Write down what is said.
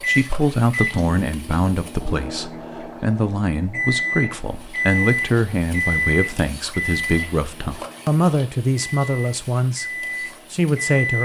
She pulled out the thorn and bound up the place, and the lion was grateful and licked her hand by way of thanks with his big rough tongue. A mother to these motherless ones, she would say to her